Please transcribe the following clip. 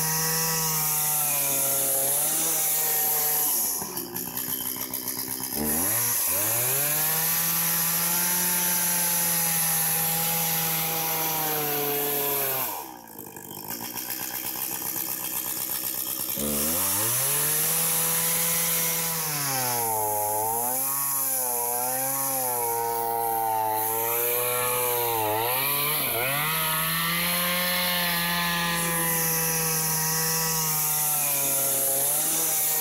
(no speech)